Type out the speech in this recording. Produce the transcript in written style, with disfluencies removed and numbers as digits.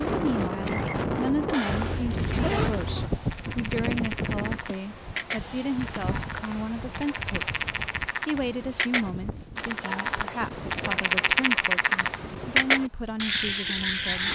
Meanwhile, none of the men seemed to see the bush, who during this colloquy had seated himself on one of the fence posts. He waited a few moments, thinking that perhaps his father would turn towards him. Then he put on his shoes again and said,